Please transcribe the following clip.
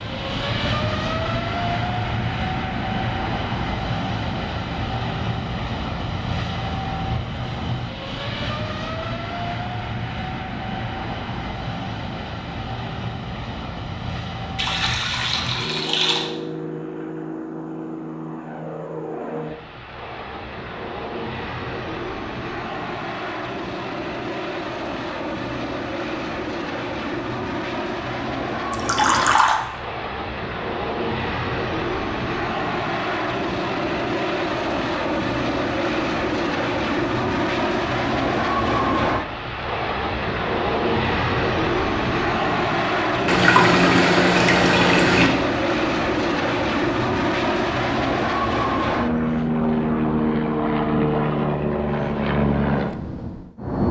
(no speech)